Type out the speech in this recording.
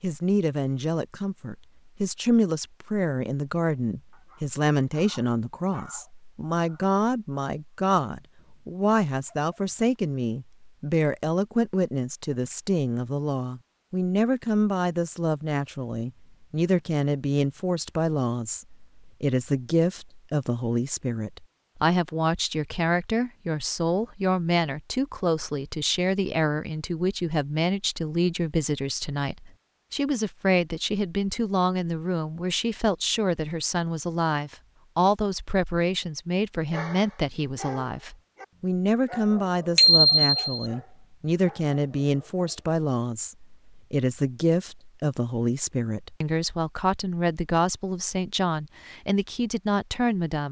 his need of angelic comfort, his tremulous prayer in the garden, his lamentation on the cross. My God, why hast thou forsaken me?" bear eloquent witness to the sting of the law. We never come by this love naturally, neither can it be enforced by laws. It is the gift of the Holy Spirit. I have watched your character, your soul, your manner too closely to share the error into which you have managed to lead your visitors tonight. She was afraid that she had been too long in the room where she felt sure that her son was alive. All those preparations made for him meant that he was alive. We never come by this love naturally, neither can it be enforced by laws. It is the gift of the Holy Spirit. While Cotton read the Gospel of St. John, and the key did not turn, Madame.